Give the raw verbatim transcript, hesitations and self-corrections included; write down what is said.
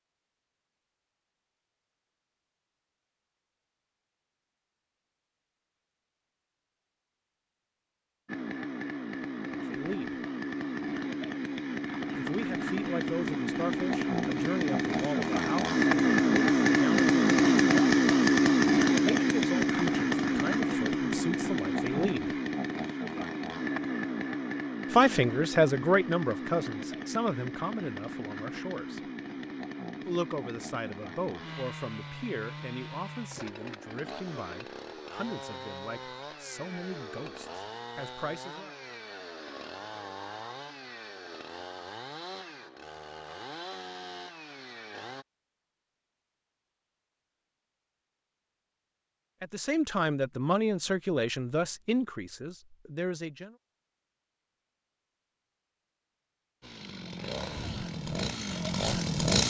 Indeed. If we had feet like those of the starfish, a journey up the wall of the house would be challenging and peaceful. Maybe it's all creatures the kind of foot that suits the life they lead. Five Fingers has a great number of cousins, some of them common enough along our shores. Look over the side of a boat or from the pier and you often see them drifting by, hundreds of them like so many ghosts. As prices rise, at the same time that the money in circulation thus increases, there is a general